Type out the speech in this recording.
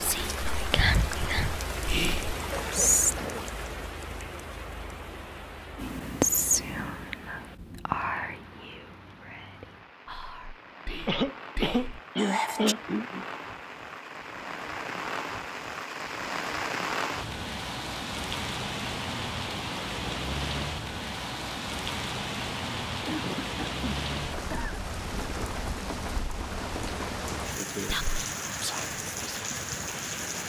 Sí, tranquila. Soon. Are you ready? You have to.